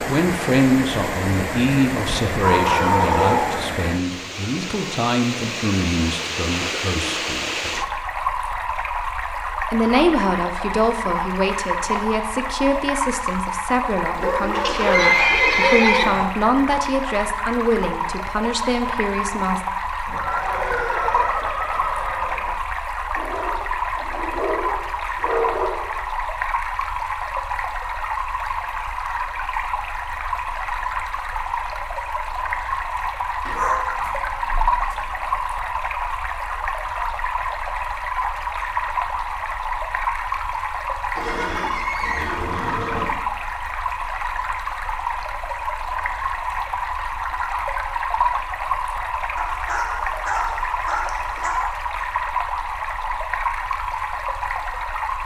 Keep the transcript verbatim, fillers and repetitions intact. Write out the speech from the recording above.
When friends are on the eve of separation, they like to spend a little time that remains to them close to each other. In the neighborhood of Udolpho, he waited till he had secured the assistance of several of the condottieri, of whom he found none that he addressed unwilling to punish their imperious master.